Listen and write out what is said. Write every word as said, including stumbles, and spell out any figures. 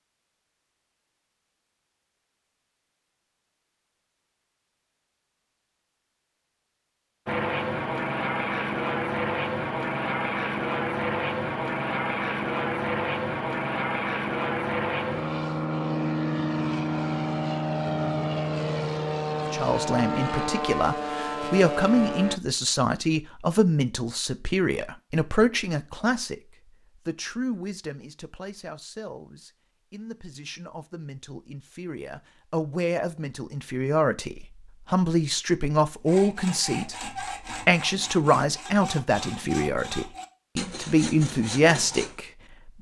Charles Lamb in particular, we are coming into the society of a mental superior. In approaching a classic, the true wisdom is to place ourselves in the position of the mental inferior, aware of mental inferiority, humbly stripping off all conceit, anxious to rise out of that inferiority, to be enthusiastic,